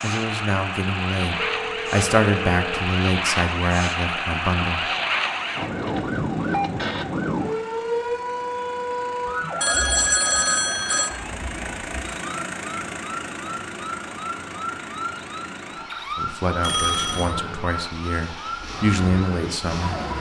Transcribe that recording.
As it was now getting late, I started back to the lakeside where I had left my bundle. The flood outbursts once or twice a year, usually in the late summer,